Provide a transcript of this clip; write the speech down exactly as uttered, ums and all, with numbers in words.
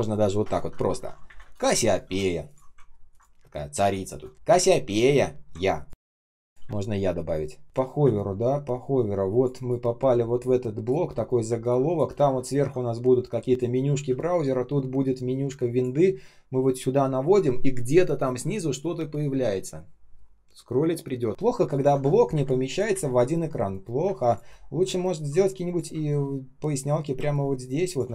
Можно даже вот так вот просто. Кассиопея. Такая царица тут. Кассиопея. Я. Можно я добавить. По ховеру, да, по ховеру. Вот мы попали вот в этот блок, такой заголовок. Там вот сверху у нас будут какие-то менюшки браузера. Тут будет менюшка винды. Мы вот сюда наводим, и где-то там снизу что-то появляется. Скроллить придет. Плохо, когда блок не помещается в один экран. Плохо. Лучше, может, сделать какие-нибудь и пояснялки прямо вот здесь вот.